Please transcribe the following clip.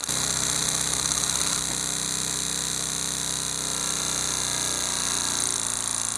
(no speech)